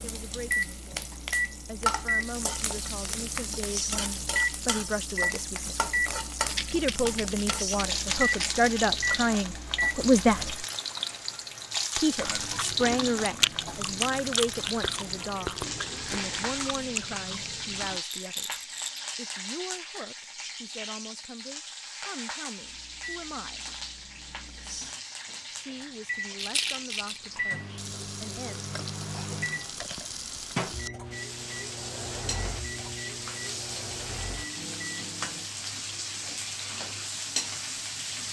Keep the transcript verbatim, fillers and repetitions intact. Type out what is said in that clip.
There was a break in his voice, as if for a moment he recalled innocent days when... But he brushed away this weakness. Peter pulled her beneath the water. The hook had started up, crying, "What was that?" Peter sprang erect, as wide awake at once as a dog, and with one warning cry, he roused the others. "It's your hook," he said almost humbly. "Come, tell me, who am I?" He was to be left on the rock to perish, and Ed...